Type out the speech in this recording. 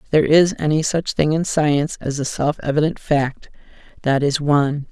there is any such thing in science as a self-evident fact, that is 1.